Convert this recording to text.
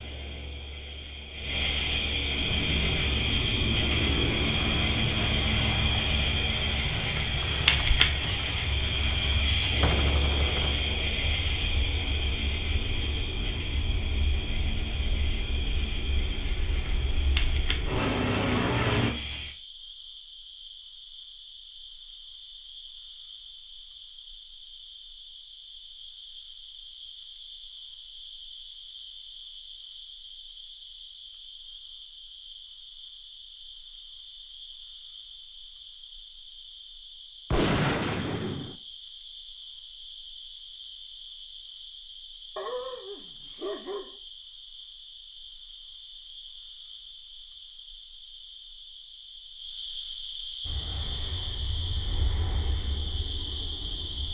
(no speech)